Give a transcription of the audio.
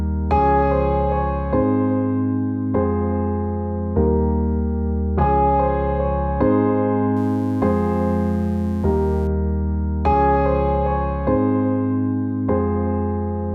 (no speech)